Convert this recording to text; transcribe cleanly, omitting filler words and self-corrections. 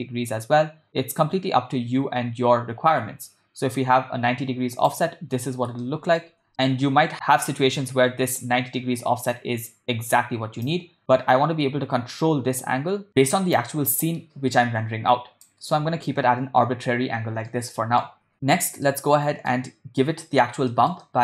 degrees as well. It's completely up to you and your requirements. So if we have a 90 degrees offset, this is what it'll look like. And you might have situations where this 90 degrees offset is exactly what you need, but I want to be able to control this angle based on the actual scene which I'm rendering out. So I'm going to keep it at an arbitrary angle like this for now. Next, let's go ahead and give it the actual bump by